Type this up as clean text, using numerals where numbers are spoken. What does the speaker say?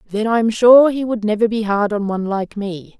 then I'm sure he would never be hard on one like me.